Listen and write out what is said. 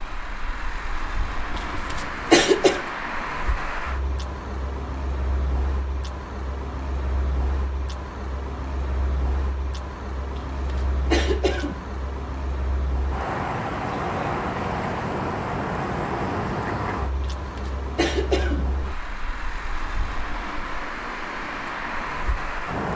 (no speech)